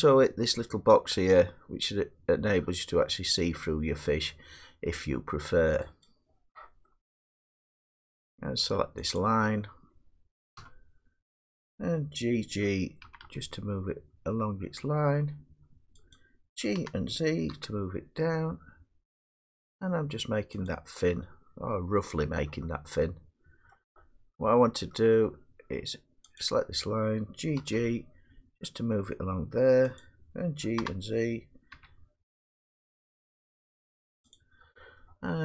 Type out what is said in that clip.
So this little box here, which enables you to actually see through your fish if you prefer. And select this line and GG just to move it along its line, G and Z to move it down, and I'm just making that fin, or roughly making that fin. What I want to do is select this line, GG, just to move it along there, and G and Z,